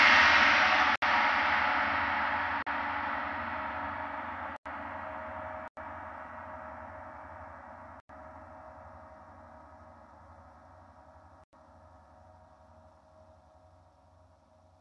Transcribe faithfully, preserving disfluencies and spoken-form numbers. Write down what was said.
(no speech)